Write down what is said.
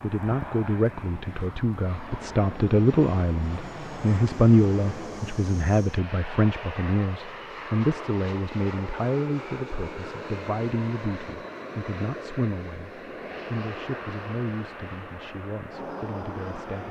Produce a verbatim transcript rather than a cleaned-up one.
We did not go directly to Tortuga, but stopped at a little island near Hispaniola, which was inhabited by French buccaneers, and this delay was made entirely for the purpose of dividing the booty. We could not swim away, and their ship was of no use to them as she was, fitting to their established